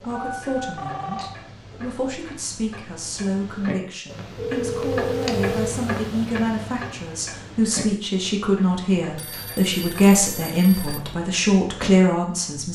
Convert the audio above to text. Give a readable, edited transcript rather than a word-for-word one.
Margaret thought a moment. Before she could speak her slow conviction, he was called away by some of the eager manufacturers whose speeches she could not hear, though she would guess at their import by the short, clear answers